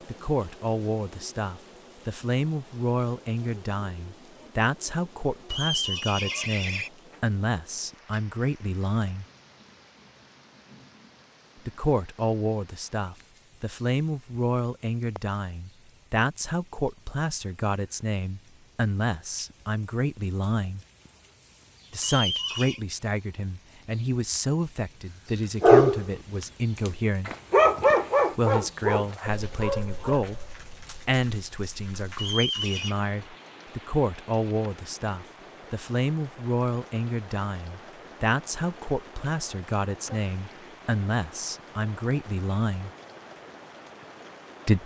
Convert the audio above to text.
The court all wore the stuff, the flame of royal anger dying. That's how court plaster got its name, unless I'm greatly lying. The court all wore the stuff, the flame of royal anger dying. That's how court plaster got its name, unless I'm greatly lying. The sight greatly staggered him, and he was so affected that his account of it was incoherent. Well, his grill has a plating of gold, and his twistings are greatly admired. The court all wore the stuff, the flame of royal anger dying. That's how court plaster got its name, unless I'm greatly lying. Did